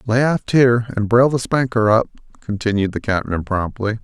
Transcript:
"Lay aft here and brail the spanker up," continued the captain promptly.